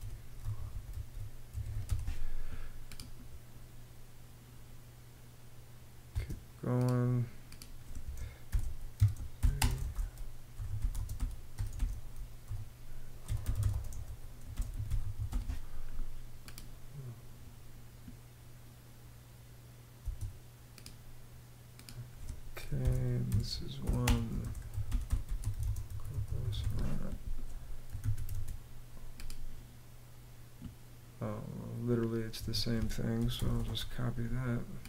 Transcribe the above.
Keep going. Okay, this is one. Literally it's the same thing, so I'll just copy that.